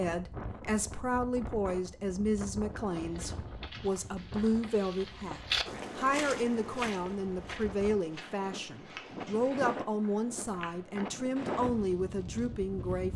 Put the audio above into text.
head, as proudly poised as Mrs. McLean's, was a blue velvet hat, higher in the crown than the prevailing fashion, rolled up on one side and trimmed only with a drooping gray